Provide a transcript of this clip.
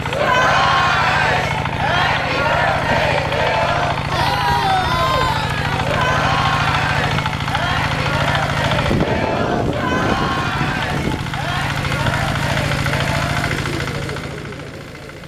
(no speech)